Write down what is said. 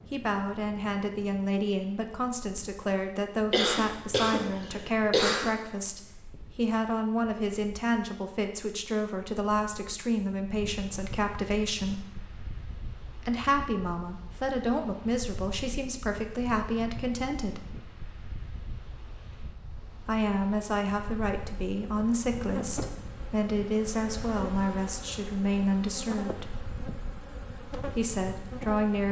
He bowed, and handed the young lady in, but Constance declared that though he sat beside her and took care of her at breakfast, he had on one of his intangible fits which drove her to the last extreme of impatience and captivation. "And happy, mamma! Fleda don't look miserable she seems perfectly happy and contented." "I am, as I have the right to be, on the sick list, and it is as well my rest should remain undisturbed," he said, drawing near.